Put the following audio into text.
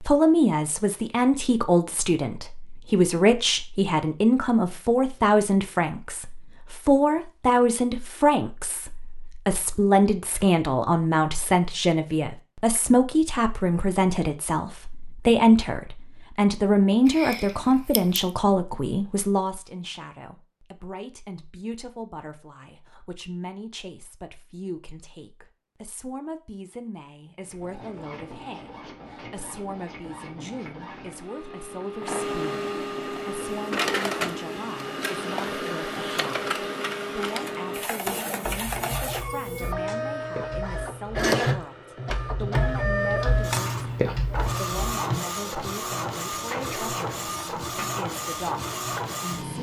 Ptolemaeus was the antique old student. He was rich, he had an income of 4,000 francs. 4,000 francs! A splendid scandal on Mount Sainte-Geneviève. A smoky taproom presented itself. They entered, and the remainder of their confidential colloquy was lost in shadow. A bright and beautiful butterfly, which many chase but few can take. A swarm of bees in May is worth a load of hay. A swarm of bees in June is worth a silver spoon. A swarm of bees in July is not worth a fly. The one absolute and unselfish friend a man may have in this selfish world, the one that never deserts him, the one that never proves out for a treasure, is the dog.